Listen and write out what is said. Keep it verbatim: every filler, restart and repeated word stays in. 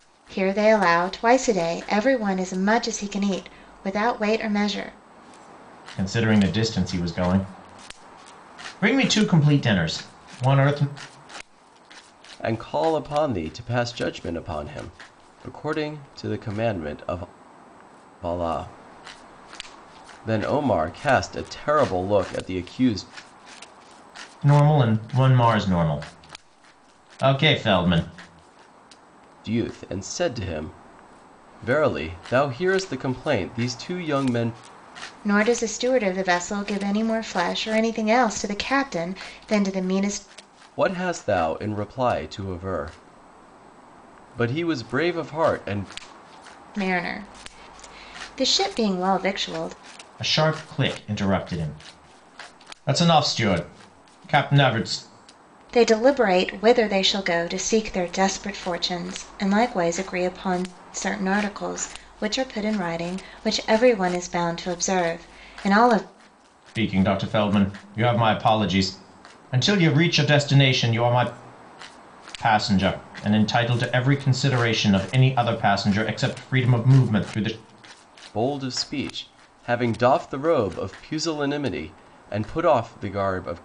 Here they allow, twice a day, every one as much as he can eat, without weight or measure. Considering the distance he was going. Bring me two complete dinners, one earth... and call upon thee to pass judgment upon him, according to the commandment of Allah. Then Omar cast a terrible look at the accused. Normal and one Mars normal. Okay, Feldman. Youth, and said to him, Verily, thou hearest the complaint these two young men... Nor does the steward of the vessel give any more flesh or anything else to the captain than to the meanest... What hast thou in reply to aver? But he was brave of heart and... Mariner. The ship being well victualled... A sharp click interrupted him. That's enough, steward. Captain Everts... They deliberate whither they shall go to seek their desperate fortunes, and likewise agree upon certain articles, which are put in writing, which every one is bound to observe, and all of... Speaking, Doctor Feldman, you have my apologies. Until you reach your destination, you are my passenger, and entitled to every consideration of any other passenger except freedom of movement through the... Bold of speech, having doffed the robe of pusillanimity, and put off the garb of